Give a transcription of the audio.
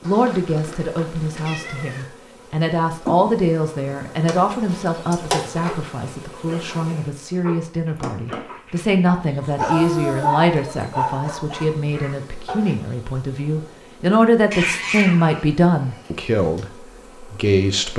Lord de Guest had opened his house to him, and had asked all the Dales there, and had offered himself up as a sacrifice at the cool shrine of a serious dinner party, to say nothing of that easier and lighter sacrifice which he had made in a pecuniary point of view, in order that this thing might be done. Killed, gauged